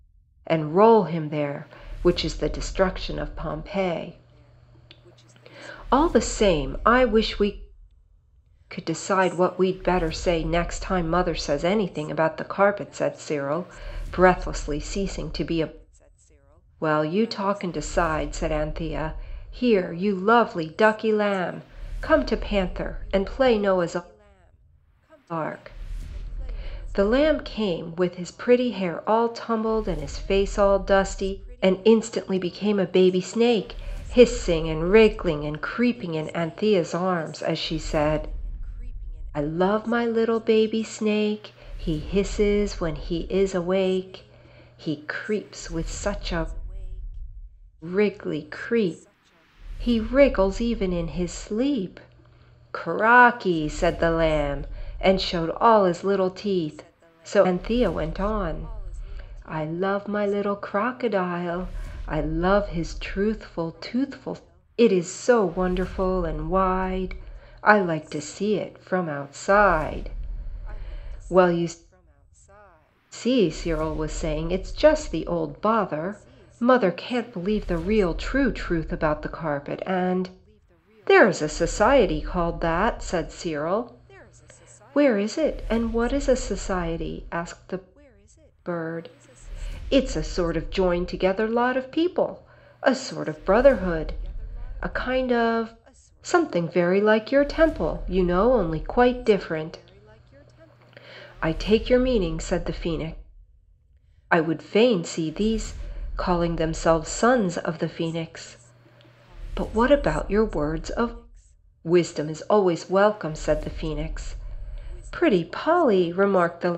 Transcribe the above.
and roll him there, which is the destruction of Pompeii. All the same, I wish we could decide what we'd better say next time Mother says anything about the carpet, said Cyril, breathlessly ceasing to be a... Well, you talk and decide, said Anthea. Here, you lovely ducky lamb, come to Panther and play Noah's Ark. The lamb came with his pretty hair all tumbled and his face all dusty, and instantly became a baby snake, hissing and wriggling and creeping in Anthea's arms as she said, I love my little baby snake. He hisses when he is awake. He creeps with such a wriggly creep. He wriggles even in his sleep. Crocky, said the lamb, and showed all his little teeth. So Anthea went on, I love my little crocodile. I love his truthful, toothful. It is so wonderful and wide. I like to see it from outside. Well, you see, Cyril was saying, it's just the old bother. Mother can't believe the real true truth about the carpet, and... There's a society called that, said Cyril. Where is it, and what is a society? Asked the bird. It's a sort of joined together lot of people, a sort of brotherhood, a kind of... something very like your temple, you know, only quite different. I take your meaning, said the phoenix. I would fain see these calling themselves sons of the phoenix. But what about your words of wisdom is always welcome, said the phoenix. Pretty Polly, remarked the